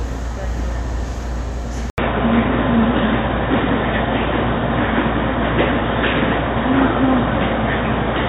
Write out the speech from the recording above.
(no speech)